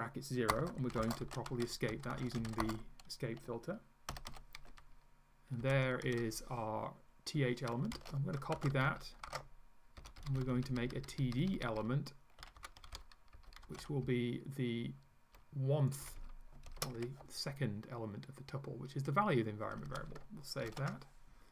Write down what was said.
bracket 0, and we're going to properly escape that using the escape filter. And there is our th element. I'm going to copy that, and we're going to make a td element, which will be the 1th or the 2nd element of the tuple, which is the value of the environment variable. We'll save that.